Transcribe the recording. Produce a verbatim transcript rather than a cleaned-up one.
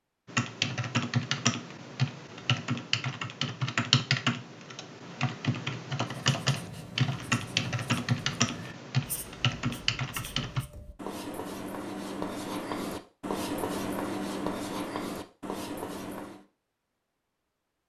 (no speech)